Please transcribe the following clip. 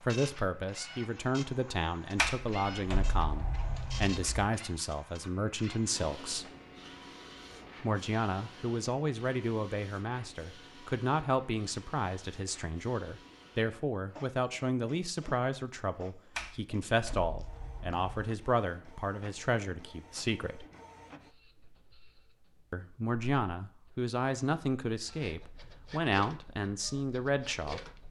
For this purpose, he returned to the town and took a lodging in a khan, and disguised himself as a merchant in silks. Morgiana, who was always ready to obey her master, could not help being surprised at his strange order. Therefore, without showing the least surprise or trouble, he confessed all, and offered his brother part of his treasure to keep the secret. Morgiana, whose eyes nothing could escape, went out, and seeing the red chalk,